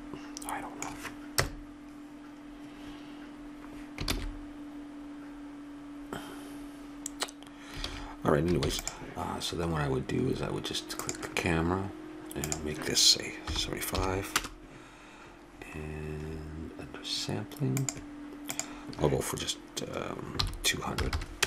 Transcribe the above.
I don't know. All right, anyways, so then what I would do is I would just click the camera and I'll make this say 75, and under sampling I'll go for just 200.